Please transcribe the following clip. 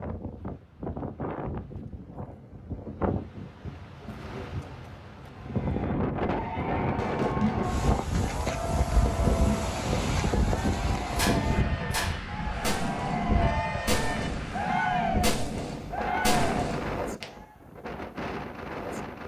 (no speech)